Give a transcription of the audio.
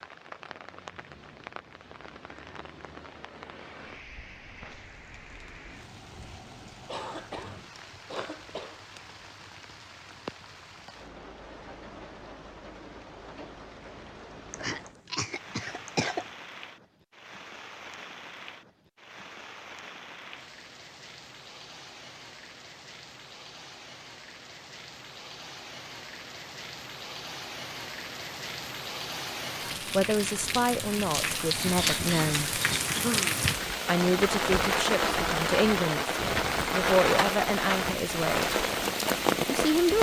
Whether it was a spy or not was never known. I knew the defeated ships would come to England before ever an anchor is weighed. You see him do